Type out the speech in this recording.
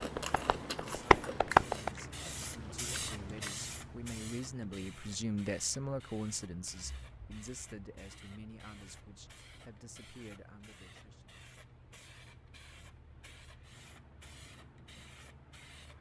We may reasonably presume that similar coincidences existed as to many others which have disappeared under the